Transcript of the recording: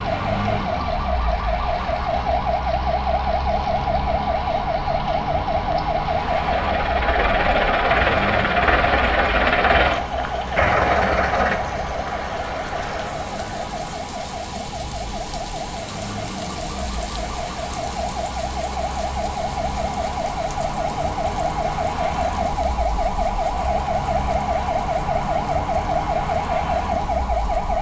(no speech)